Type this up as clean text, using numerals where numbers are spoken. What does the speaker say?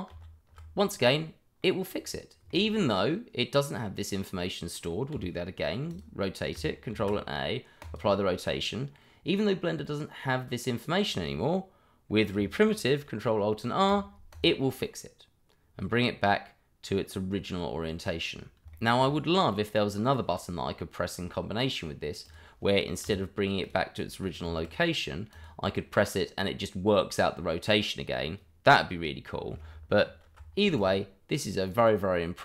once again, it will fix it. Even though it doesn't have this information stored, we'll do that again, rotate it, Control and A, apply the rotation. Even though Blender doesn't have this information anymore, with Reprimitive, Control Alt and R, it will fix it and bring it back to its original orientation. Now I would love if there was another button that I could press in combination with this, where instead of bringing it back to its original location, I could press it and it just works out the rotation again. That would be really cool. But either way, this is a very, very impressive